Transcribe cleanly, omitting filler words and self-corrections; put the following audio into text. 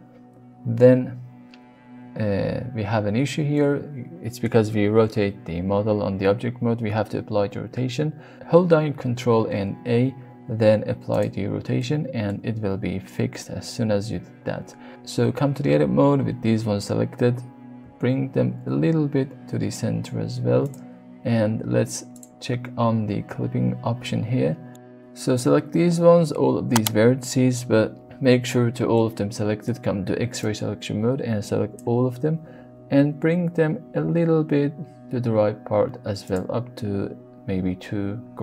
then we have an issue here. It's because we rotate the model on the object mode. We have to apply the rotation. Hold down Ctrl and A, then apply the rotation, and it will be fixed as soon as you did that. So come to the edit mode with these ones selected, bring them a little bit to the center as well, and let's check on the clipping option here. So select these ones, all of these vertices, but make sure to all of them selected. Come to X-ray selection mode and select all of them and bring them a little bit to the right part as well, up to maybe 2